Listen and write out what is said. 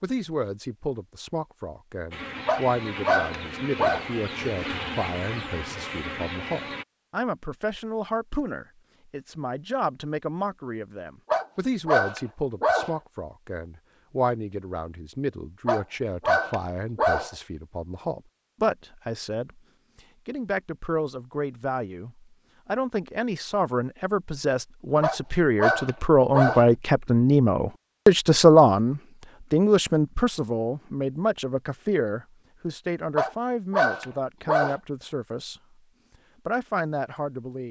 With these words he pulled up the smock frock, and winding it around his middle, drew a chair to the fire and placed his feet upon the hook. "I'm a professional harpooner. It's my job to make a mockery of them." With these words he pulled up the smock frock, and winding it around his middle, drew a chair to the fire and placed his feet upon the hook. "But," I said, "getting back to pearls of great value, I don't think any sovereign ever possessed one superior to the pearl owned by Captain Nemo. To Ceylon, the Englishman Percival made much of a Kaffir who stayed under 5 minutes without coming up to the surface, but I find that hard to believe.